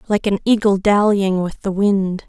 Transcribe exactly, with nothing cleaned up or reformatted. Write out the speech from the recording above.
like an eagle dallying with the wind.